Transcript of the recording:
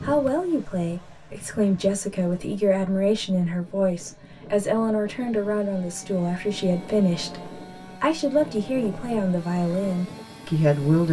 "How well you play!" exclaimed Jessica with eager admiration in her voice, as Eleanor turned around on the stool after she had finished. "I should love to hear you play on the violin." He had willed